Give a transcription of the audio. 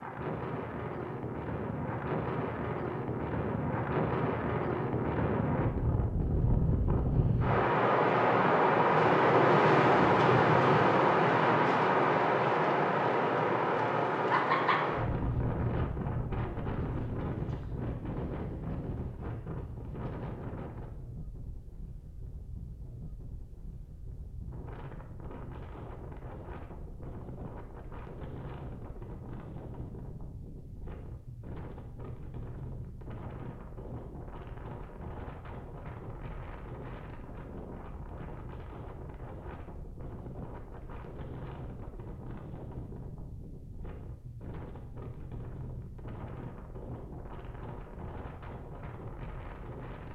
(no speech)